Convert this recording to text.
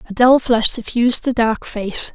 Adele flushed suffused the dark face.